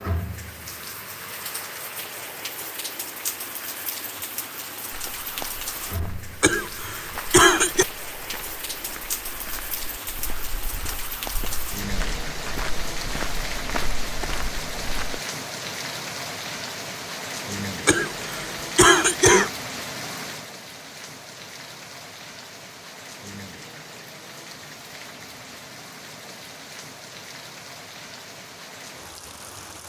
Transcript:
(no speech)